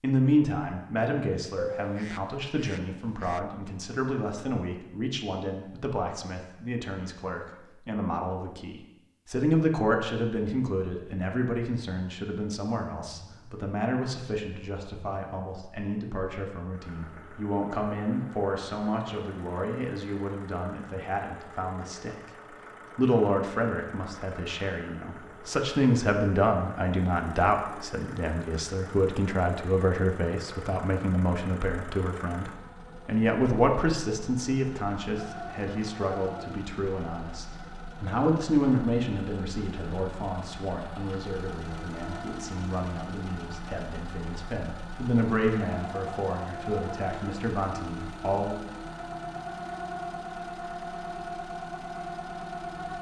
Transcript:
In the meantime, Madame Goesler, having accomplished the journey from Prague in considerably less than a week, reached London with the blacksmith, the attorney's clerk, and the model of a key. Sitting of the court should have been concluded, and everybody concerned should have been somewhere else, but the matter was sufficient to justify almost any departure from routine. You won't come in for so much of the glory as you would have done if they hadn't found the stick. Little Lord Frederick must have his share, you know. Such things have been done, I do not doubt, said Madame Goesler, who had contrived to avert her face without making the motion apparent to her friend. And yet with what persistency of conscience had he struggled to be true and honest. And how would this new information have been received had Lord Fawn sworn unreservedly that the man who had seen running out of the news had been Phineas Finn? It had been a brave man for a foreigner to have attacked Mr. Bonteen, all